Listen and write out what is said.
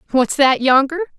What's that, Yonker?